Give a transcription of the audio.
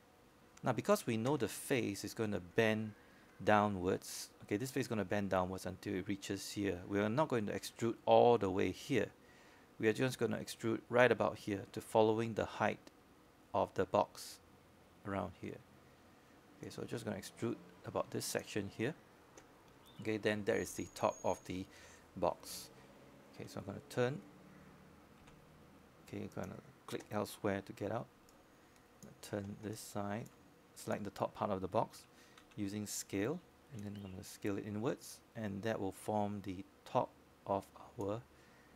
Now because we know the face is going to bend downwards, okay, this face is going to bend downwards until it reaches here. We are not going to extrude all the way here. We are just going to extrude right about here to following the height of the box around here. Okay, so just going to extrude about this section here. Okay, then there is the top of the box. Okay, so I'm going to turn. Okay, I'm going to click elsewhere to get out. Turn this side, select the top part of the box using scale, and then I'm going to scale it inwards, and that will form the top of our